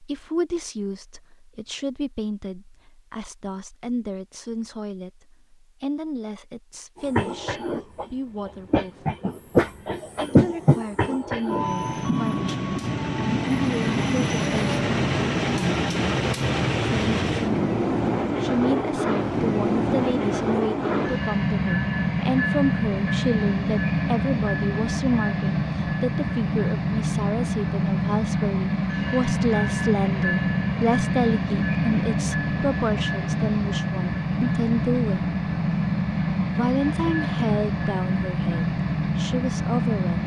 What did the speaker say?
If wood is used, it should be painted, as dust and dirt soon soil it, and unless it's finished, be waterproof. It will require continual varnishing and she made a sign to one of the ladies in waiting to come to her, and from her she learned that everybody was remarking that the figure of Miss Sarah Seaton of Halsbury was less slender, less delicate in its proportions than usual, and doing. Valentine held down her head. She was overwhelmed.